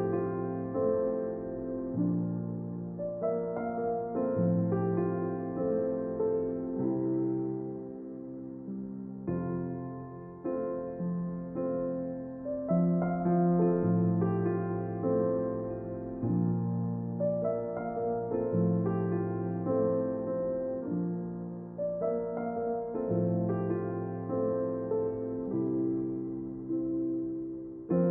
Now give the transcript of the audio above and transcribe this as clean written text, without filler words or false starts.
(no speech)